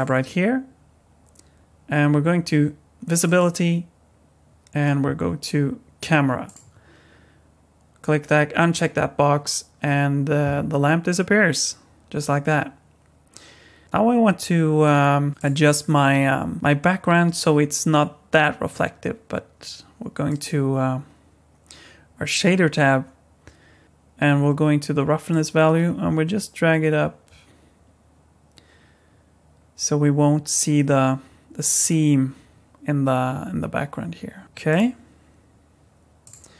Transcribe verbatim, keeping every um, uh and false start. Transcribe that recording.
right here, and we're going to visibility, and we're going to camera. Click that, uncheck that box, and uh, the lamp disappears, just like that. Now I want to um, adjust my um, my background so it's not that reflective, but we're going to uh, our shader tab, and we're going to the roughness value, and we just drag it up so we won't see the the seam in the in the background here. Okay.